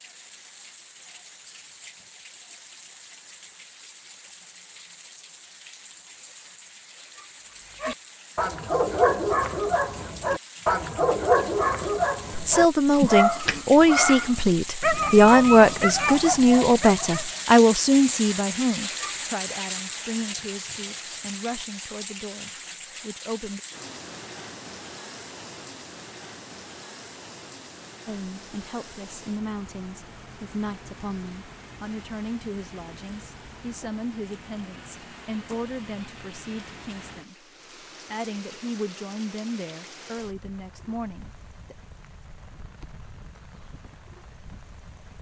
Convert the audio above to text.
Silver moulding, all you see complete. The ironwork as good as new or better. I will soon see by whom, cried Adam, springing to his feet and rushing toward the door, which opened alone and helpless in the mountains, with night upon them. On returning to his lodgings, he summoned his attendants and ordered them to proceed to Kingston, adding that he would join them there early the next morning.